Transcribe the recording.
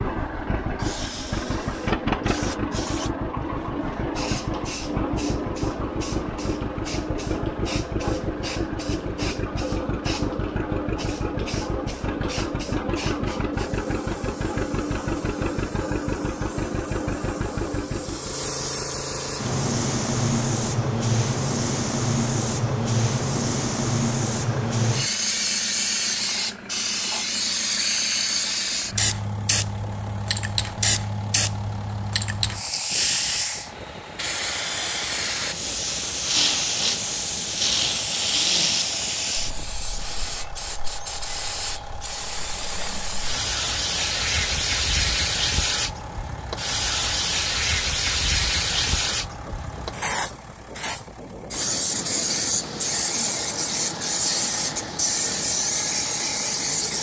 (no speech)